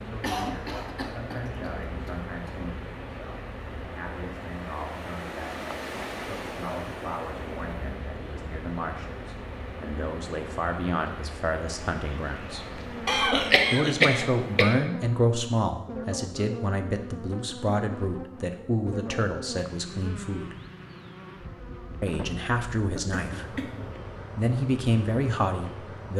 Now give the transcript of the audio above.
And those lay far beyond his farthest hunting grounds. Nor does my throat burn and grow small, as it did when I bit the blue-spotted root that Oo the turtle said was clean food. Rage and half drew his knife. Then he became very haughty,